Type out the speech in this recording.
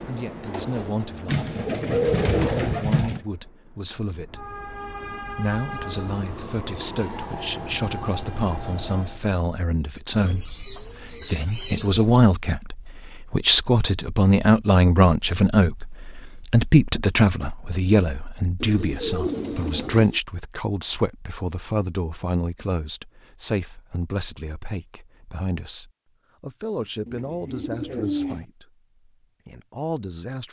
and yet there was no want of laughter. Wide wood was full of it. Now it was a lithe, furtive stoat which shot across the path on some fell errand of its own. Then it was a wildcat, which squatted upon the outlying branch of an oak, and peeped at the traveller with a yellow and dubious eye, and was drenched with cold sweat before the farther door finally closed, safe and blessedly opaque, behind us. A fellowship in all disastrous fight. In all disastrous